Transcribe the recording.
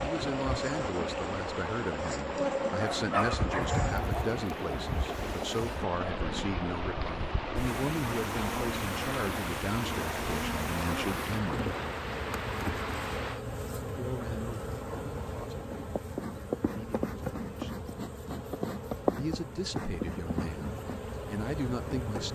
He was in Los Angeles the last I heard of him. I have sent messages to half a dozen places, but so far have received no reply. And the woman who had been placed in charge of the downstairs portion of the mansion came with her. He is a dissipated young man, and I do not think my